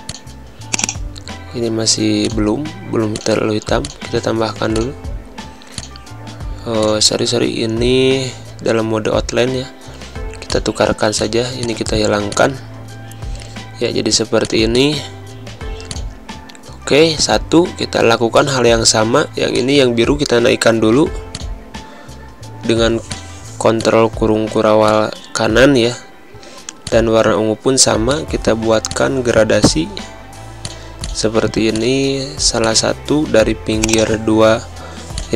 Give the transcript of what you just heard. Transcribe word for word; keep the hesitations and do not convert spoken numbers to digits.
Ini masih belum belum terlalu hitam, kita tambahkan dulu. Oh, sorry sorry ini dalam mode outline ya, kita tukarkan saja. Ini kita hilangkan ya, jadi seperti ini. Oke, satu kita lakukan hal yang sama. Yang ini yang biru kita naikkan dulu dengan kontrol kurung kurawal kanan ya, dan warna ungu pun sama, kita buatkan gradasi seperti ini. Salah satu dari pinggir dua